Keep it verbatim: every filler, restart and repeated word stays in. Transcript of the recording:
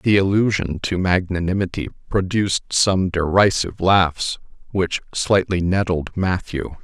The allusion to magnanimity produced some derisive laughs, which slightly nettled Matthew.